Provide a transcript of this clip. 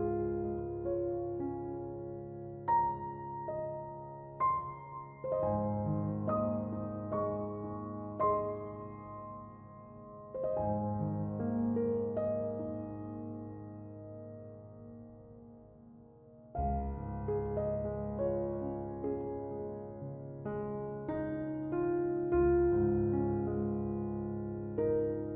(no speech)